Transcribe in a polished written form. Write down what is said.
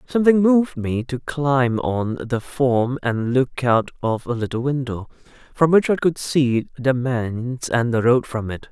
Something moved me to climb on the form and look out of a little window, from which I could see the manse and the road from it.